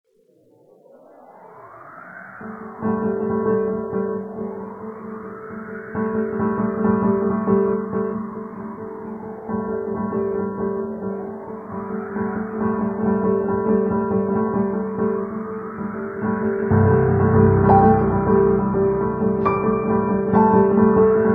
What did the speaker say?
(no speech)